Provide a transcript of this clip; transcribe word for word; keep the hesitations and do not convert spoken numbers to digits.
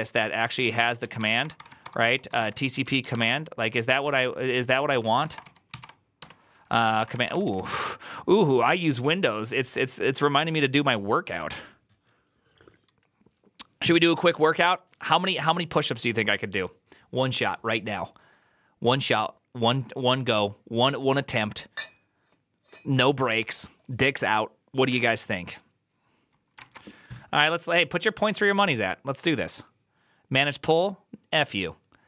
that actually has the command, right? Uh, T C P command. Like, is that what I is that what I want? Uh, command. Ooh, ooh. I use Windows. It's it's it's reminding me to do my workout. Should we do a quick workout? How many how many push-ups do you think I could do? One shot right now. One shot. One one go. One one attempt. No breaks. Dicks out. What do you guys think? All right, let's, hey, put your points where your money's at. Let's do this. Manage pull, F you.